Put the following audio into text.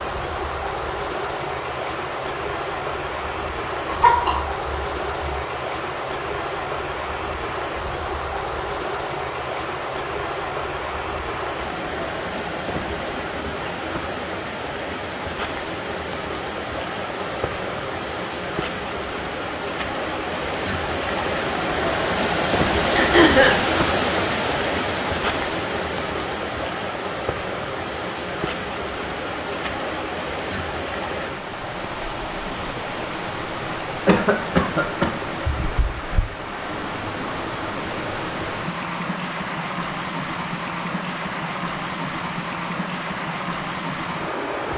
(no speech)